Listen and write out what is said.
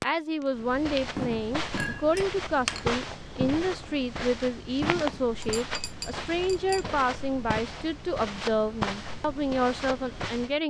As he was one day playing, according to custom, in the street with his evil associates, a stranger passing by stood to observe him. Helping yourself and getting